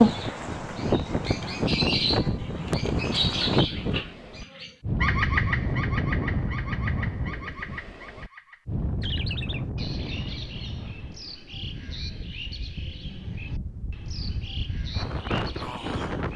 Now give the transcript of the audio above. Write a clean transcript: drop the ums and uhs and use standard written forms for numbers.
(no speech)